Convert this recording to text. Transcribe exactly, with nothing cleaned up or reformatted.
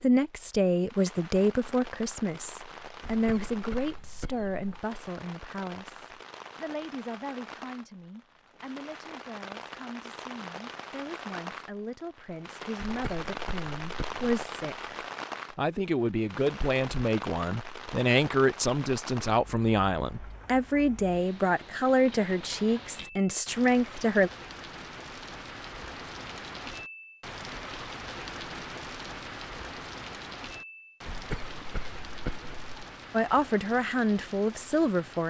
The next day was the day before Christmas, and there was a great stir and bustle in the palace. The ladies are very kind to me, and the little girls come to see me. There was once a little prince whose mother, the queen, was sick. I think it would be a good plan to make one, then anchor it some distance out from the island. Every day brought color to her cheeks and strength to her. I offered her a handful of silver for it.